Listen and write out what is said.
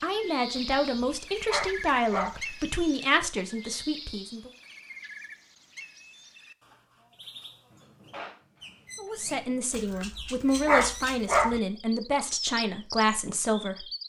I imagined out a most interesting dialogue between the asters and the sweet peas and It was set in the sitting room, with Marilla's finest linen and the best china, glass, and silver.